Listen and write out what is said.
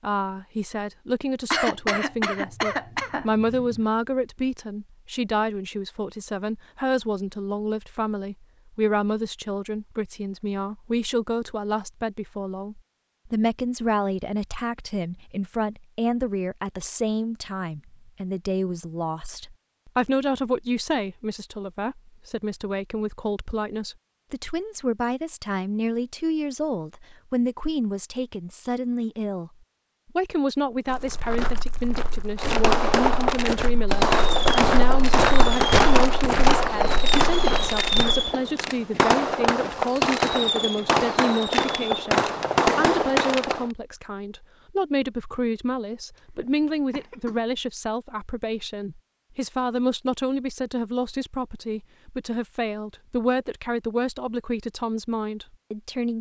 "Ah," he said, looking at a spot where his finger rested, "my mother was Margaret Beeton. She died when she was 47. Hers wasn't a long-lived family. We're our mother's children, Britty and me are. We shall go to our last bed before long." The Meccans rallied and attacked him in front and the rear at the same time, and the day was lost. "I've no doubt of what you say, Mrs. Tulliver," said Mr. Wakem with cold politeness. The twins were by this time nearly 2 years old when the Queen was taken suddenly ill. Wakem was not without this parenthetic vindictiveness towards the uncomplimentary Miller, and now Mrs. Tulliver had put the notion into his head, it presented itself to him as a pleasure to do the very thing that would cause Mr. Tulliver the most deadly mortification, and a pleasure of a complex kind, not made up of crude malice, but mingling with it the relish of self-approbation. His father must not only be said to have lost his property, but to have failed, the word that carried the worst obloquy to Tom's mind. Turning